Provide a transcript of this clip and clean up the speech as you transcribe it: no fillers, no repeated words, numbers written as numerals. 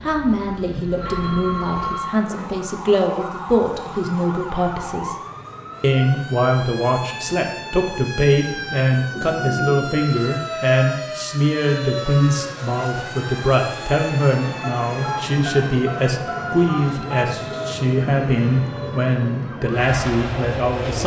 How manly he looked in the moonlight, his handsome face aglow with the thought of his noble purposes. While the watch slept, took the bait and cut his little finger and smeared the queen's mouth with the blood, telling her now she should be as grieved as she had been when the lassie let out the song.